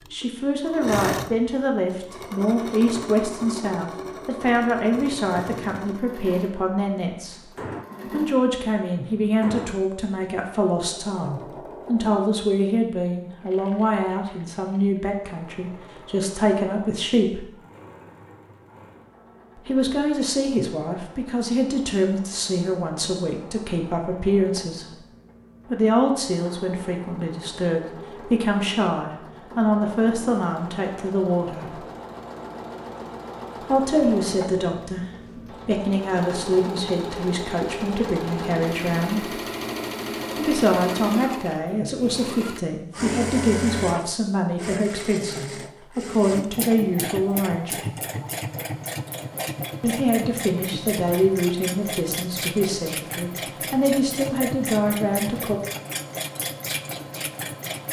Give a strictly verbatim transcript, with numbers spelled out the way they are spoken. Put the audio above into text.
She flew to the right, then to the left, north, east, west and south, but found on every side the company prepared upon their nets. When George came in, he began to talk to make up for lost time, and told us where he had been, a long way out in some new back country, just taken up with sheep. He was going to see his wife because he had determined to see her once a week to keep up appearances. But the old seals, when frequently disturbed, become shy, and on the first alarm take to the water. "I'll tell you," said the doctor, beckoning over Stephen's head to his coachman to bring the carriage round. Besides, on that day, as it was the fifteenth, he had to give his wife some money for her expenses, according to their usual arrangement. Then he had to finish the daily routine of business with his secretary, and then he still had to drive round to cook.